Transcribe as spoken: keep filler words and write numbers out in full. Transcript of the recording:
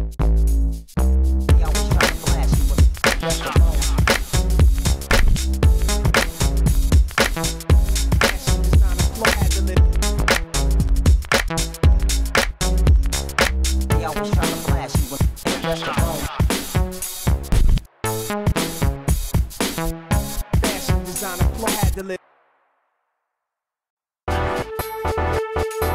Fashion designer, flow had to live.